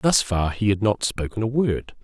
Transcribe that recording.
Thus far he had not spoken a word.